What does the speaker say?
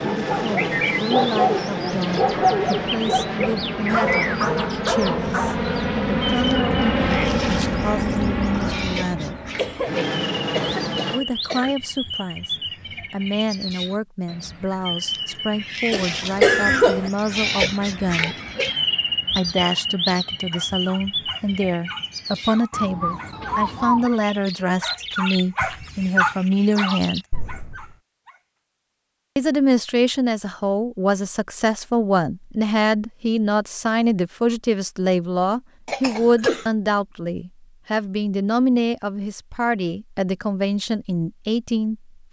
Oh, blue light of dawn. The place looked metallic, cheerless. The tunnel ended as coldly almost level. With a cry of surprise, a man in a workman's blouse sprang forward right up to the muzzle of my gun. I dashed back into the saloon, and there, upon a table, I found a letter addressed to me in her familiar hand. His administration as a whole was a successful one, and had he not signed the fugitive slave law, he would undoubtedly have been the nominee of his party at the convention in 1850.